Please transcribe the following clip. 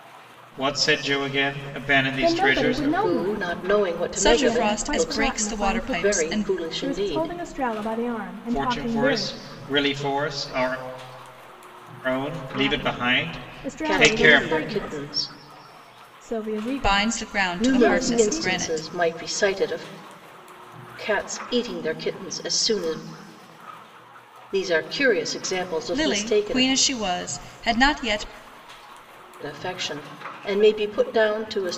What said Joe again? Abandon these treasures? No, not knowing what to Such a frost as breaks the water pipes and foolish indeed. Holding Estrella by the arm and fortune for us, really for us, our own. Leave it behind. Take care of their kittens. Binds the ground to the hardness of granite. Instances might be cited of cats eating their kittens as soon as. These are curious examples of mistaken. Queen as she was, had not yet affection, and may be put down to a